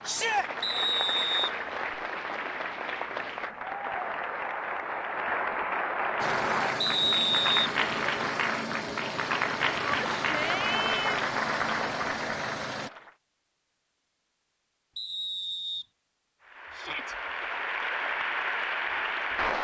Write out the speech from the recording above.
Shit! Shit.